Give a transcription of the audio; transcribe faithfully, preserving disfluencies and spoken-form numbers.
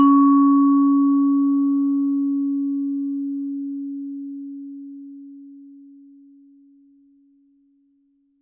(no speech)